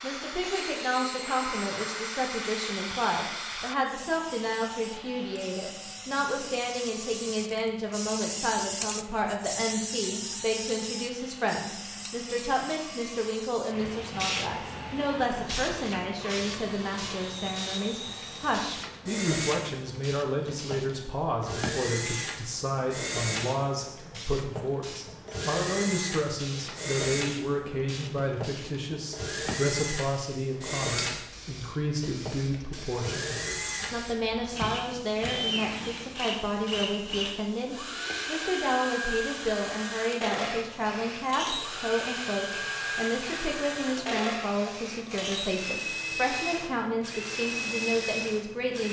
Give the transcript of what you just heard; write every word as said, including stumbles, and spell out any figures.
Mister Pickwick acknowledged the compliment which the supposition implied, but had the self-denial to repudiate it. Notwithstanding, and taking advantage of a moment's silence on the part of the M P, begged to introduce his friends, Mister Tupman, Mister Winkle, and Mister Snodgrass. No less a person, I assure you, said the master of ceremonies. Hush. These reflections made our legislators pause before they could decide on the laws put in force. Our own distresses, though they were occasioned by the fictitious reciprocity of commerce, increased in due proportion. Not the man of sorrows there in that crucified body wherewith he ascended? Mister Dalloway paid his bill and hurried out with his traveling cap, coat, and cloak, and Mister Pickwick and his friends followed to secure their places. Expression of countenance which seemed to denote that he was greatly